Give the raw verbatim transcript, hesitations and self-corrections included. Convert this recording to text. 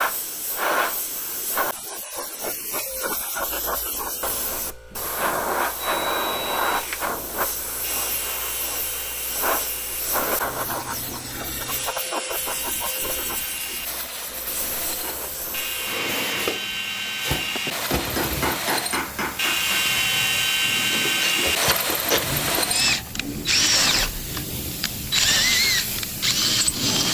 (no speech)